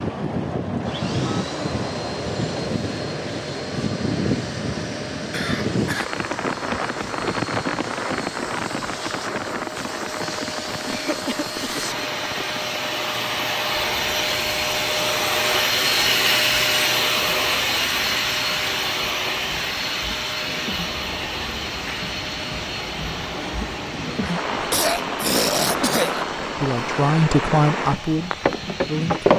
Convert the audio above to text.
You are trying to climb upward.